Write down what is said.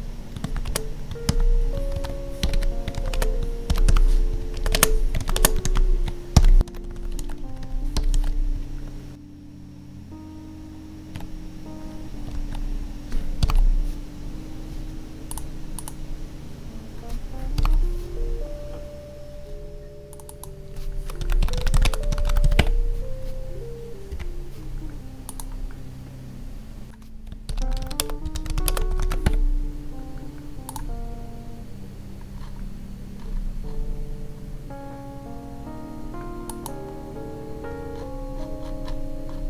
(no speech)